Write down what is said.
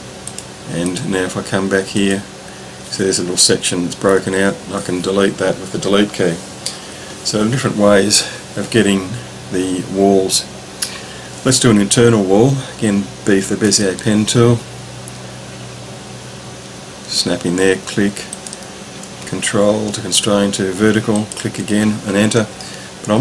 And now if I come back here, so there's a little section that's broken out, and I can delete that with the delete key. So different ways of getting the walls. Let's do an internal wall. Again, beef the Bezier pen tool. Snap in there, click, control to constrain to vertical, click again and enter.